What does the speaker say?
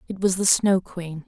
It was the Snow Queen.